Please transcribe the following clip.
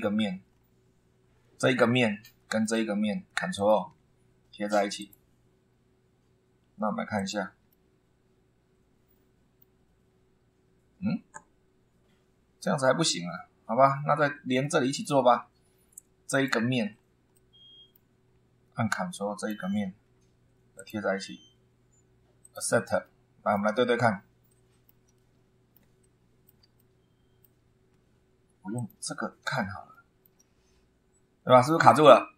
个面，这一个面跟这一个面 Ctrl 贴在一起。那我们来看一下，这样子还不行啊，好吧，那再连这里一起做吧。这一个面按 Ctrl 这一个面贴在一起 ，Accept， 来我们来对对看。我用这个看好了，对吧？是不是卡住了？